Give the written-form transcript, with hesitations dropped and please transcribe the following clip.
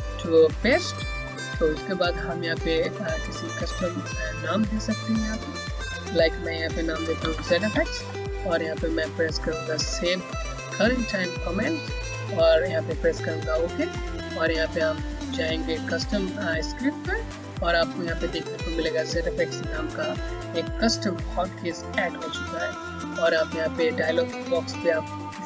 To paste. तो उसके बाद हम यहाँ पे किसी कस्टम नाम दे सकते हैं। यहाँ पे लाइक मैं यहाँ पे नाम देता हूँ ZFX और यहाँ पे मैं प्रेस करूँगा सेव करंट टाइम कमेंट और यहाँ पे प्रेस करूँगा ओके। और यहाँ पे हम जाएंगे कस्टम स्क्रिप्ट पर और आपको यहाँ पे देखने को मिलेगा ZFX नाम का एक कस्टम हॉटकीज ऐड हो चुका है। और आप यहाँ पे डायलॉग बॉक्स पे आप